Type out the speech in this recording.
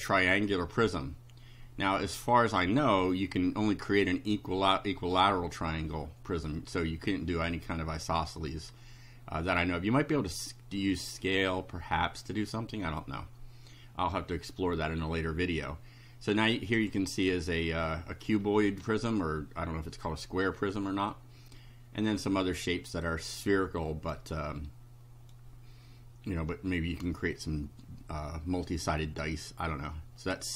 triangular prism. Now, as far as I know, you can only create an equilateral triangle prism, so you couldn't do any kind of isosceles that I know of. You might be able to use scale, perhaps, to do something. I don't know. I'll have to explore that in a later video. So now here you can see is a cuboid prism, or I don't know if it's called a square prism or not. And then some other shapes that are spherical, but you know, but maybe you can create some multi-sided dice. I don't know. So that's